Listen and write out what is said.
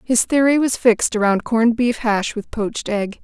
His theory was fixed around corned beef hash with poached egg.